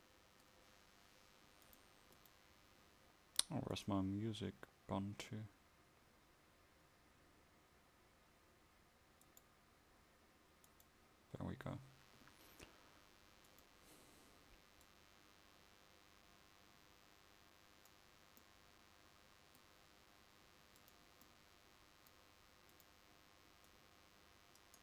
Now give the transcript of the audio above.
Oh, where's my music gone to? There we go.